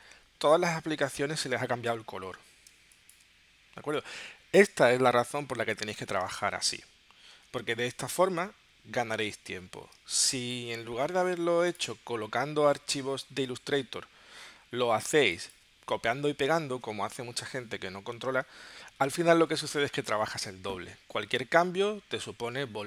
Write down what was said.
todas las aplicaciones se les ha cambiado el color. ¿De acuerdo? Esta es la razón por la que tenéis que trabajar así. Porque de esta forma ganaréis tiempo. Si en lugar de haberlo hecho colocando archivos de Illustrator, lo hacéis copiando y pegando, como hace mucha gente que no controla, al final lo que sucede es que trabajas el doble. Cualquier cambio te supone volver